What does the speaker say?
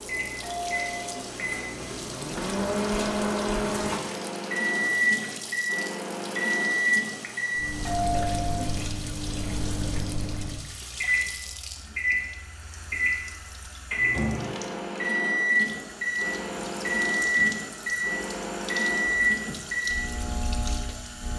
(no speech)